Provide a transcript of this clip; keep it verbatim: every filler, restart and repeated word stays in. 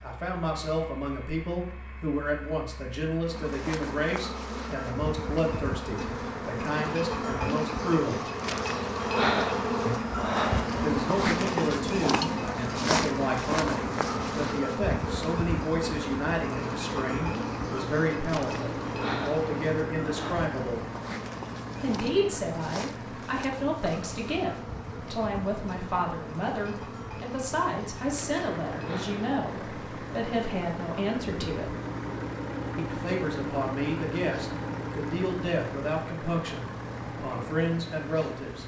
I found myself among a people who were at once the gentlest of the human race and the most bloodthirsty, the kindest and the most cruel. There was no particular tune, and nothing like harmony, but the effect, so many voices uniting in this strain, was very powerful and altogether indescribable. Indeed, said I, I have no thanks to give, till I am with my father and mother, and besides, I sent a letter, as you know, but have had no answer to it. Heaped favors upon me, the guest, could deal death without compunction, upon friends and relatives,